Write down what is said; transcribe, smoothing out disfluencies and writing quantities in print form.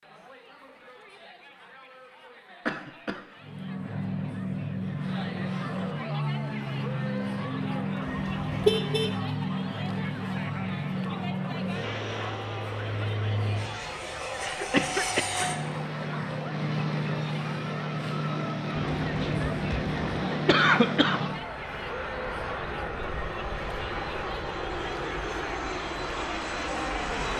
(no speech)